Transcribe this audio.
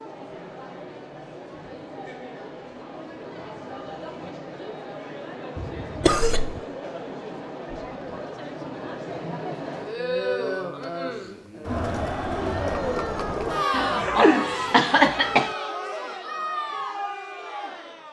(no speech)